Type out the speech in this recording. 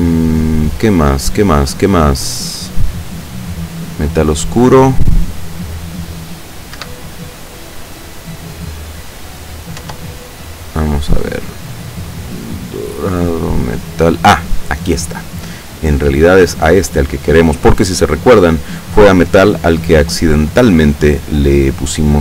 ¿Qué más? ¿Qué más? ¿Qué más? Metal oscuro. Vamos a ver. Dorado, metal. Ah, aquí está. En realidad es a este al que queremos, porque si se recuerdan, fue a metal al que accidentalmente le pusimos